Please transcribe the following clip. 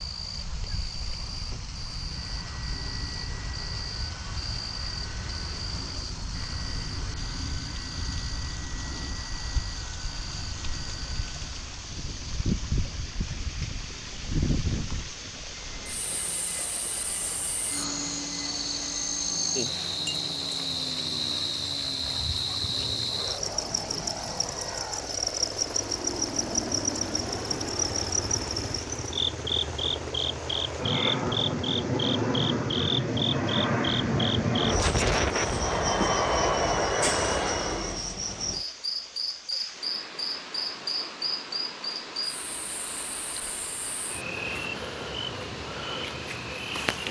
(no speech)